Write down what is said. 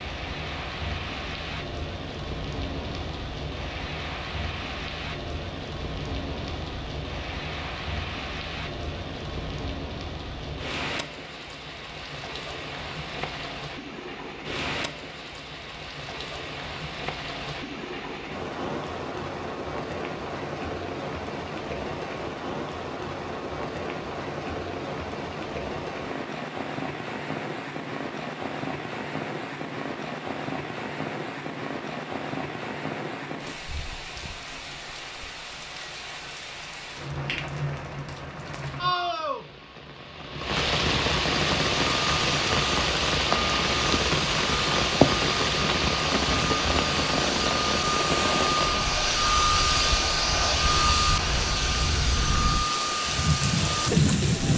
(no speech)